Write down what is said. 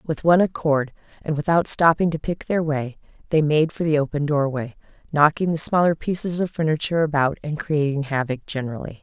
With one accord, and without stopping to pick their way, they made for the open doorway, knocking the smaller pieces of furniture about and creating havoc generally.